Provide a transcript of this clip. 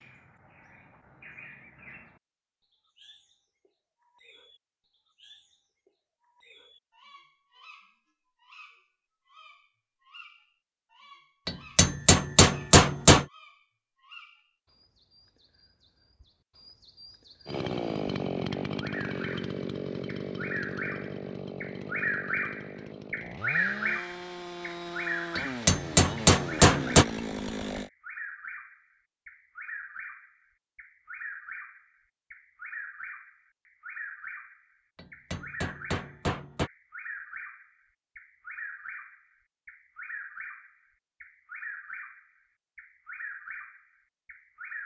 (no speech)